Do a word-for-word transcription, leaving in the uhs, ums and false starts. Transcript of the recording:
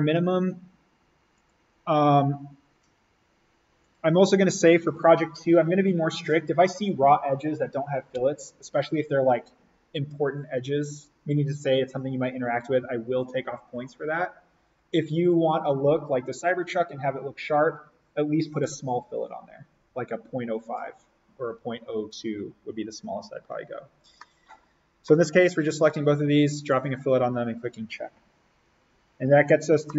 minimum. Um, I'm also going to say for project two, I'm going to be more strict. If I see raw edges that don't have fillets, especially if they're like important edges, meaning to say it's something you might interact with, I will take off points for that. If you want a look like the Cybertruck and have it look sharp, at least put a small fillet on there, like a zero point zero five or a zero point zero two would be the smallest I'd probably go. So in this case, we're just selecting both of these, dropping a fillet on them, and clicking check. And that gets us through